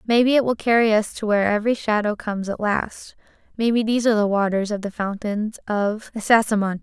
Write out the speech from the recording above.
Maybe it will carry us to where every shadow comes at last. Maybe these are the waters of the fountains of Asasamon.